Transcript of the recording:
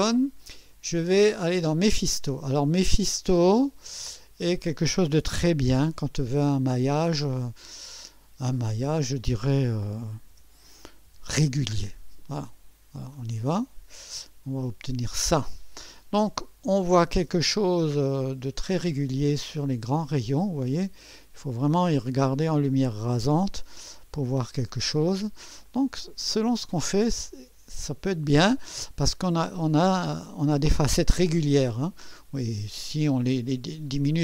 je vais aller dans Mephisto. Alors Mephisto est quelque chose de très bien quand on veut un maillage, je dirais, régulier. Voilà. Alors on y va. On va obtenir ça. Donc on voit quelque chose de très régulier sur les grands rayons. Vous voyez, il faut vraiment y regarder en lumière rasante pour voir quelque chose. Donc selon ce qu'on fait, ça peut être bien parce qu'on a des facettes régulières. Hein. Oui, si on les diminue